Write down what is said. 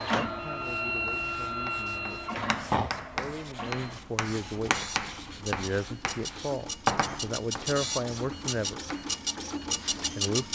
Before he is awake, that he doesn't get caught, so that would terrify him worse than ever. And Ruth